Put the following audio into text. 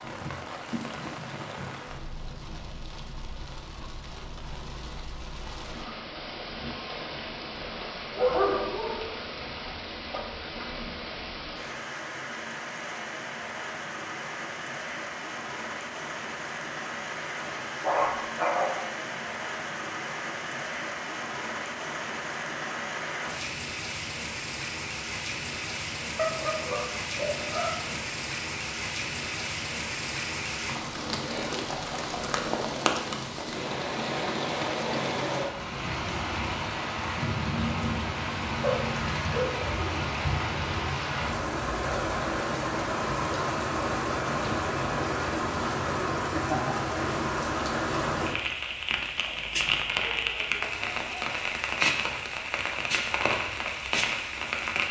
(no speech)